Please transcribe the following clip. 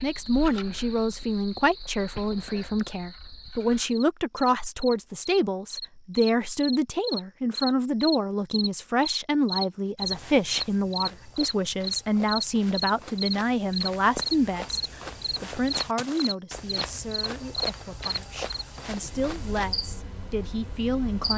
Next morning she rose feeling quite cheerful and free from care. But when she looked across towards the stables, there stood the tailor in front of the door looking as fresh and lively as a fish in the water. His wishes, and now seemed about to deny him the last and best. The prince hardly noticed the absurd equipage, and still less did he feel inclined